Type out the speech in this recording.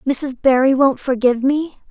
Mrs. Barry won't forgive me?